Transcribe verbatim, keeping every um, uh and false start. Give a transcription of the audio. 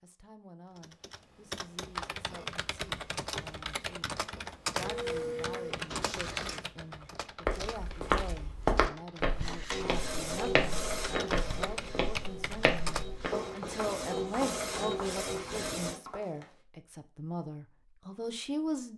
As time went on, this disease itself gradually varied in shape, and day after day, night after night, nothing or concerning him, until at length all gave up the fish in despair, except the mother. Although she was